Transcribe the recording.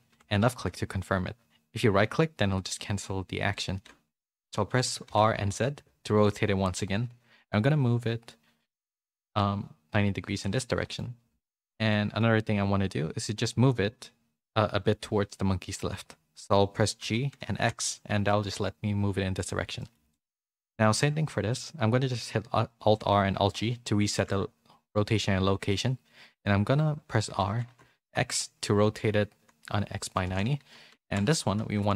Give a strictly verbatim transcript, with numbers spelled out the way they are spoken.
and left click to confirm it. If you right click, then it'll just cancel the action. So I'll press R and Z to rotate it once again. I'm going to move it um, ninety degrees in this direction. And another thing I want to do is to just move it uh, a bit towards the monkey's left. So I'll press G and X, and that'll just let me move it in this direction. Now, same thing for this. I'm going to just hit Alt R and Alt G to reset the rotation and location. And I'm going to press R, X to rotate it on X by ninety. And this one, we want